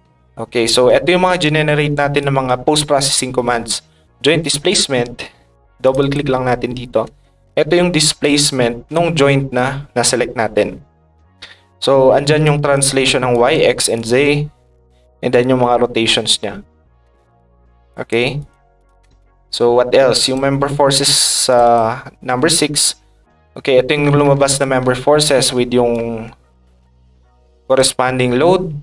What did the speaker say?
Okay, so ito yung mga generate natin ng mga post-processing commands. Joint displacement, double-click lang natin dito. Ito yung displacement nung joint na na-select natin. So, andyan yung translation ng Y, X, and Z. And then yung mga rotations niya. Okay. So, what else? Yung member forces number 6. Okay, ito yung lumabas na member forces with yung corresponding load.